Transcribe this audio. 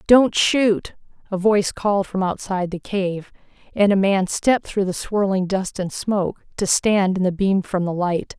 "Don't shoot!" a voice called from outside the cave, and a man stepped through the swirling dust and smoke to stand in the beam from the light.